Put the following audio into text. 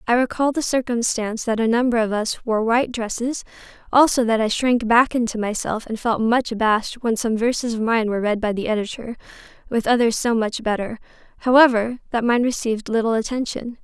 I recall the circumstance that a number of us wore white dresses, also that I shrank back into myself and felt much abashed when some verses of mine were read by the editor, with others so much better. However, that mine received little attention.